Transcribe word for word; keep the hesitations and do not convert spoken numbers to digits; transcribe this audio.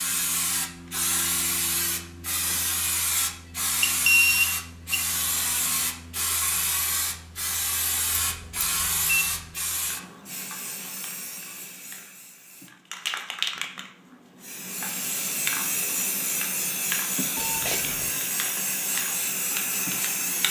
(no speech)